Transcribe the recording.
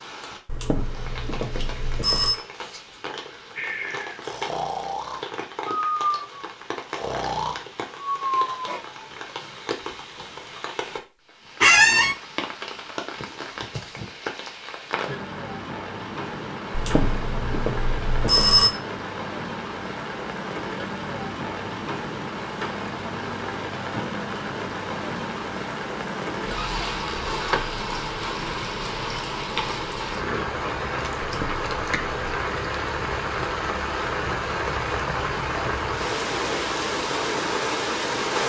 (no speech)